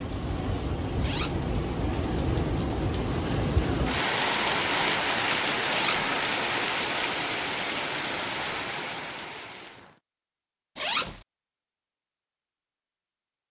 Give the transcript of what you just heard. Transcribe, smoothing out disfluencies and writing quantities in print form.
(no speech)